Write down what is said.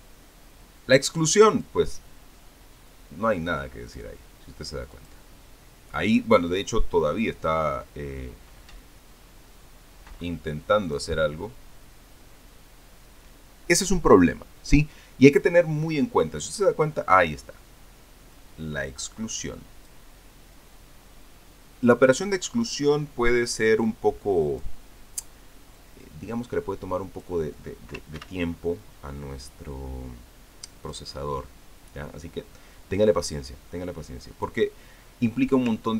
La exclusión, pues, no hay nada que decir ahí, si usted se da cuenta. Ahí, bueno, de hecho, todavía está intentando hacer algo. Ese es un problema, ¿sí? Y hay que tener muy en cuenta, si usted se da cuenta, ahí está. La exclusión. La operación de exclusión puede ser un poco, digamos que le puede tomar un poco de tiempo a nuestro procesador, ¿ya? Así que téngale paciencia, porque implica un montón